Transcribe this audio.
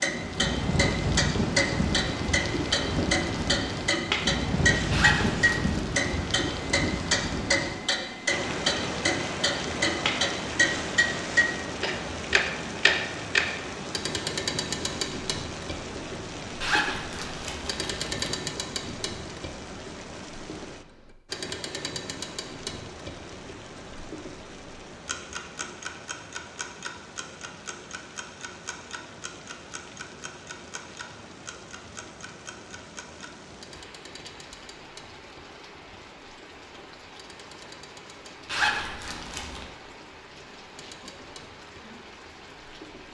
(no speech)